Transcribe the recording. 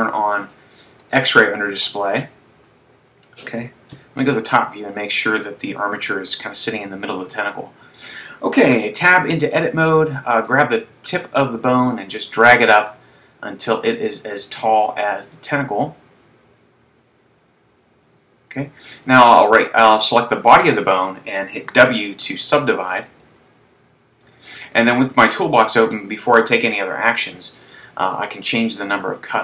on X-ray under display. Okay, let me go to the top view and make sure that the armature is kind of sitting in the middle of the tentacle. Okay, tab into edit mode, grab the tip of the bone and just drag it up until it is as tall as the tentacle. Okay, now I'll select the body of the bone and hit W to subdivide. And then with my toolbox open, before I take any other actions, I can change the number of cuts.